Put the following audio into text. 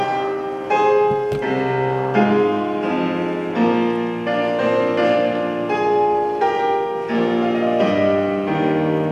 (no speech)